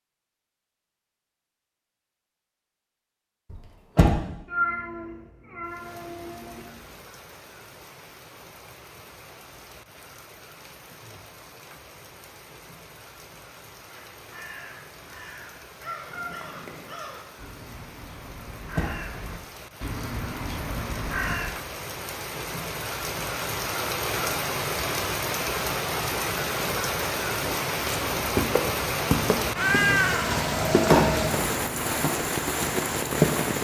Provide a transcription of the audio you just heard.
(no speech)